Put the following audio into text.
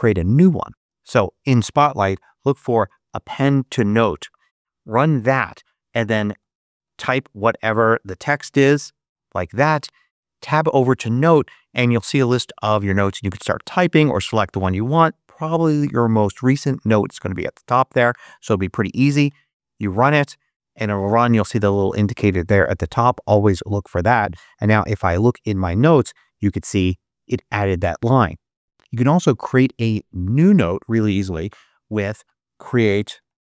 create a new one. So in Spotlight, look for append to note. Run that and then type whatever the text is like that. Tab over to note and you'll see a list of your notes. You can start typing or select the one you want. Probably your most recent note is going to be at the top there. So it'll be pretty easy. You run it and it will run. You'll see the little indicator there at the top. Always look for that. And now if I look in my notes, you could see it added that line. You can also create a new note really easily with create